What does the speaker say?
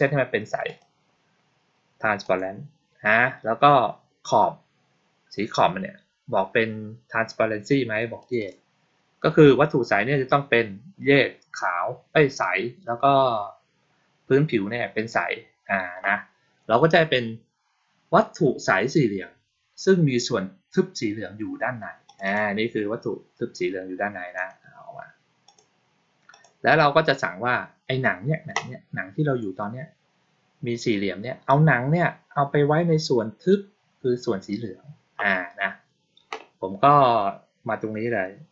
ส้นให้มันเป็นสาย transparent แล้วก็ขอบสีขอบมันเนี่ยบอกเป็น transparency ไหมบอก yes ก็คือวัตถุใสเนี่ยจะต้องเป็น yes ขาวใสแล้วก็พื้นผิวเนี่ยเป็นใสนะเราก็จะเป็นวัตถุใสสี่เหลี่ยมซึ่งมีส่วนทึบสีเหลืองอยู่ด้านในนี่คือวัตถุทึบสีเหลืองอยู่ด้านในนะเอามาแล้วเราก็จะสั่งว่าไอ้หนังที่เราอยู่ตอนเนี้ยมีสี่เหลี่ยมเนี่ยเอาหนังเนี่ยเอาไปไว้ในส่วนทึบคือส่วนสีเหลืองนะผมก็มาตรงนี้เลย